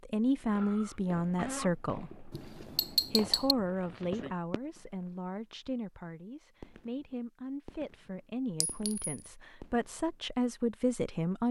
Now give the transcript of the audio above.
any families beyond that circle. His horror of late hours and large dinner parties made him unfit for any acquaintance, but such as would visit him